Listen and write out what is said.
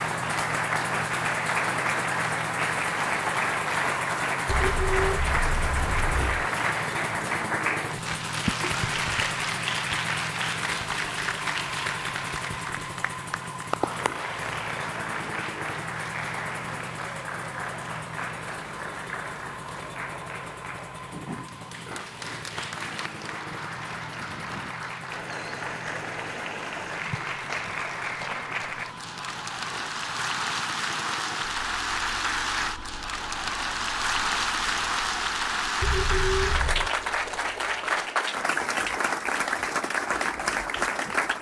(no speech)